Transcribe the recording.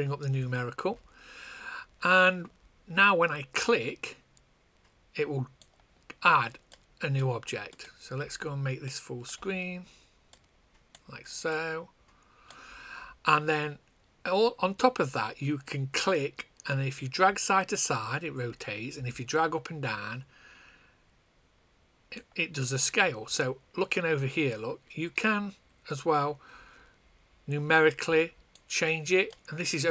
bring up the numerical, and now when I click it will add a new object. So let's go and make this full screen like so, and then on top of that you can click, and if you drag side to side it rotates, and if you drag up and down it does a scale. So looking over here, look, you can as well numerically change it, and this is